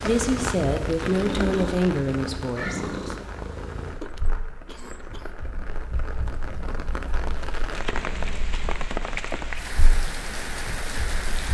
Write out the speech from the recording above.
This he said with no tone of anger in his voice.